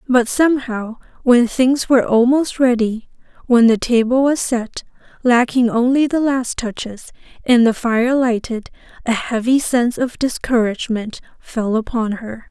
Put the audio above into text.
But somehow, when things were almost ready, when the table was set, lacking only the last touches, and the fire lighted, a heavy sense of discouragement fell upon her.